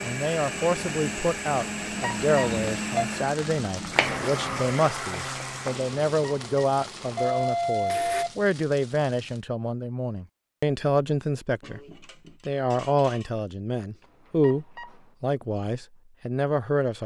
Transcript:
and they are forcibly put out of Garrowares on Saturday nights, which they must be, for they never would go out of their own accord. Where do they vanish until Monday morning? Intelligence Inspector. They are all intelligent men, who, likewise, had never heard of such